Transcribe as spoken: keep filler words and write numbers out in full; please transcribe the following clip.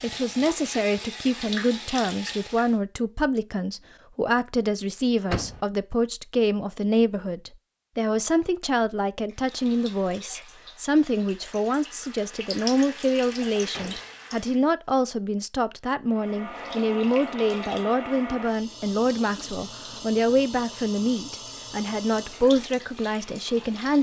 It was necessary to keep on good terms with one or two publicans who acted as receivers of the poached game of the neighbourhood. There was something childlike and touching in the voice, something which for once suggested a normal filial relation. Had he not also been stopped that morning in a remote lane by Lord Winterbourne and Lord Maxwell on their way back from the meet, and had not both recognized and shaken hands